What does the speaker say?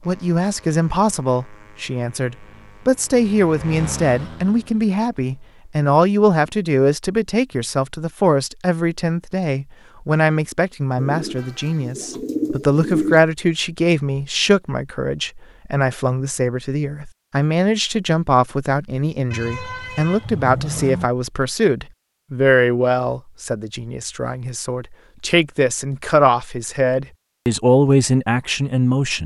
"What you ask is impossible," she answered. "But stay here with me instead, and we can be happy, and all you will have to do is to betake yourself to the forest every 10th day, when I am expecting my master the genius." But the look of gratitude she gave me shook my courage, and I flung the saber to the earth. I managed to jump off without any injury, and looked about to see if I was pursued. "Very well," said the genius, drawing his sword. "Take this and cut off his head." Is always in action and motion.